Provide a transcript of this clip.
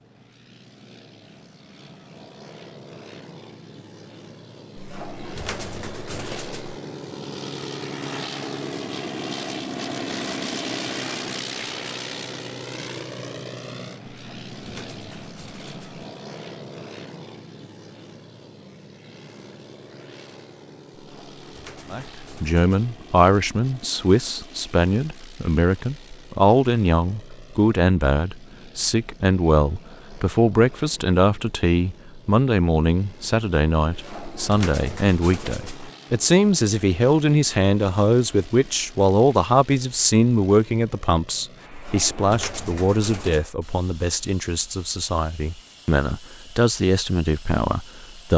German, Irishman, Swiss, Spaniard, American, old and young, good and bad, sick and well, before breakfast and after tea, Monday morning, Saturday night, Sunday and weekday. It seems as if he held in his hand a hose with which, while all the harpies of sin were working at the pumps, he splashed the waters of death upon the best interests of society. Manner does the estimative power, the